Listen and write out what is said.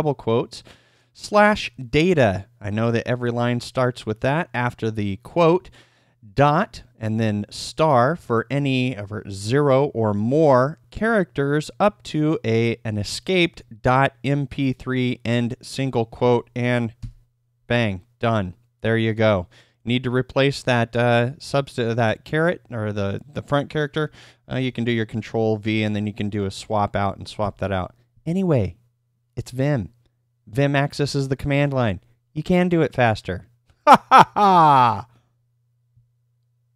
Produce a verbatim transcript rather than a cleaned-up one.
double quotes, slash data. I know that every line starts with that after the quote, dot, and then star for any of zero or more characters up to a an escaped dot M P three end single quote, and bang, done. There you go. Need to replace that uh, substitute that caret or the the front character. Uh, you can do your Control V, and then you can do a swap out and swap that out. Anyway, it's Vim. Vim accesses the command line. You can do it faster. Ha ha ha!